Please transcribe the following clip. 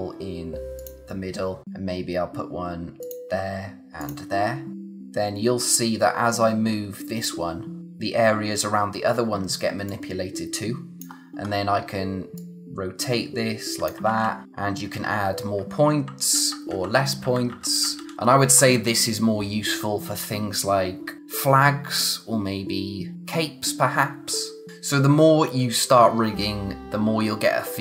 in the middle, and maybe I'll put one there and there. Then you'll see that as I move this one, the areas around the other ones get manipulated too. And then I can rotate this like that, and you can add more points or less points. And I would say this is more useful for things like flags or maybe capes perhaps. So the more you start rigging, the more you'll get a